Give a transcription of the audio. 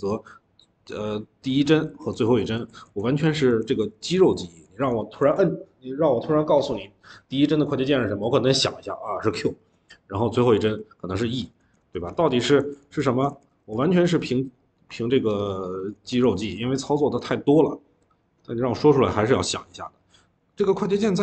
择第一帧和最后一帧，我完全是这个肌肉记忆。你让我突然告诉你第一帧的快捷键是什么，我可能想一下啊是 Q， 然后最后一帧可能是 E， 对吧？到底是什么？我完全是凭这个肌肉记忆，因为操作的太多了。但你让我说出来还是要想一下的。这个快捷键在